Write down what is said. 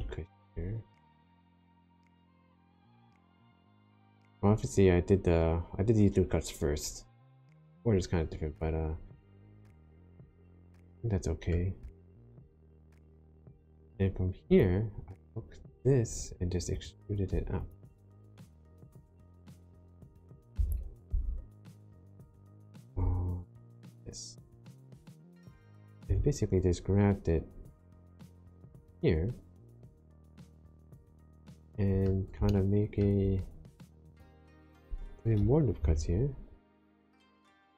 click here. Well, obviously I did the YouTube cuts first. Order's kind of different, but I think that's okay. And from here, I took this and just extruded it out. This. And basically just grabbed it here and kind of make more loop cuts here.